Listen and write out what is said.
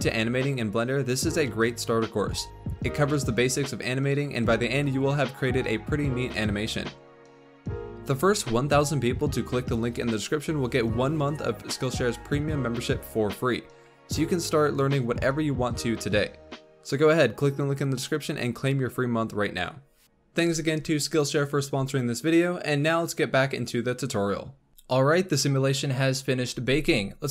to animating in Blender, this is a great starter course. It covers the basics of animating, and by the end you will have created a pretty neat animation. The first 1,000 people to click the link in the description will get 1 month of Skillshare's premium membership for free, so you can start learning whatever you want to today. So go ahead, click the link in the description and claim your free month right now. Thanks again to Skillshare for sponsoring this video, and now let's get back into the tutorial. Alright, the simulation has finished baking. Let's